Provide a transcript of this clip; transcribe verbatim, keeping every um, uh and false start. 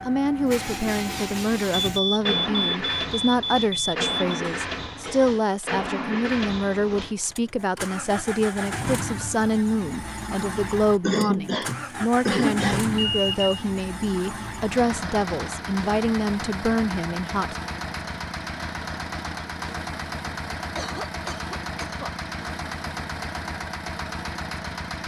A man who is preparing for the murder of a beloved being does not utter such phrases. Still less, after committing the murder, would he speak about the necessity of an eclipse of sun and moon, and of the globe yawning. Nor can he, Negro though he may be, address devils, inviting them to burn him in hot